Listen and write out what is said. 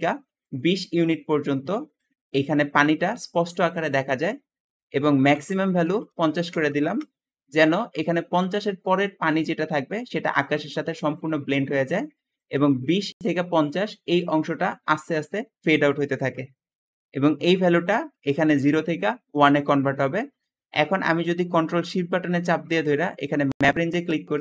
20 unit পর্যন্ত এখানে পানিটা স্পষ্ট আকারে দেখা যায় এবং ম্যাক্সিমাম ভ্যালু 50 করে দিলাম যেন এখানে 50 এর পরের পানি যেটা থাকবে সেটা আকাশের সাথে সম্পূর্ণ ব্লেন্ড হয়ে যায় এবং 20 থেকে 50 এই অংশটা আস্তে আস্তে ফেড আউট হতে থাকে এবং এই ভ্যালুটা এখানে 0 থেকে 1 এ কনভার্ট হবে। এখন আমি যদি কন্ট্রোল শিফট বাটনে চাপ দিয়ে ধরে এখানে ম্যাপ রেঞ্জে ক্লিক করি